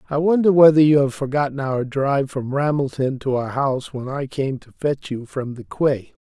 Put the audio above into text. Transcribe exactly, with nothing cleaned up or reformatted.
I wonder whether you have forgotten our drive from Ramilton to our house when I came to fetch you from the quay.